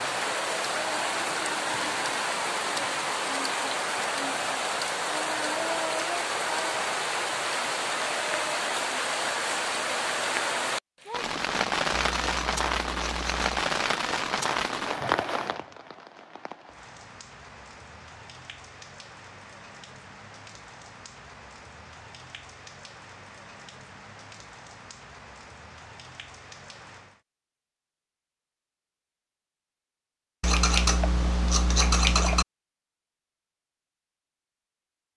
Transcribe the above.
(no speech)